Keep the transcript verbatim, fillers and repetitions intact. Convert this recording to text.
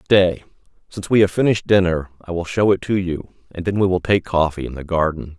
Day. Since we have finished dinner, I will show it to you, and then we will take coffee in the garden.